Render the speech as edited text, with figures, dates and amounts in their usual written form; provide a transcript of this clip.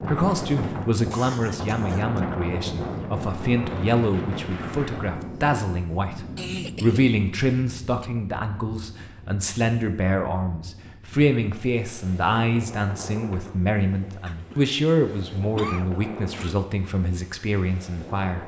Her costume was a glamorous yama creation of a faint yellow which we photographed dazzling white, revealing trim stockinged ankles and slender bare arms, framing face and eyes dancing with merriment, and he was sure it was more than the weakness resulting from his experience in the fire.